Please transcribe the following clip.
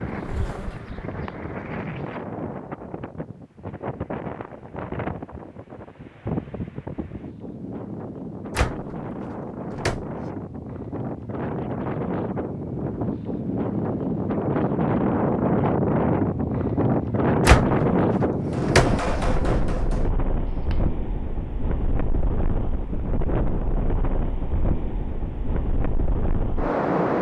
(no speech)